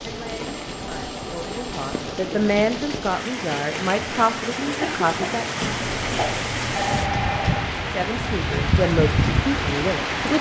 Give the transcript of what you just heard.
that the man from Scotland Yard might profitably have copied that 7 sleepers when most secretly linked with